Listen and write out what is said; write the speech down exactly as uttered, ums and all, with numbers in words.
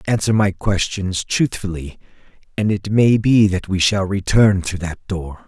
Answer my questions truthfully, and it may be that we shall return to that door.